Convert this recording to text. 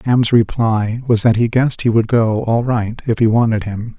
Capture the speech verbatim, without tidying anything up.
Ham's reply was that he guessed he would go all right if he wanted him.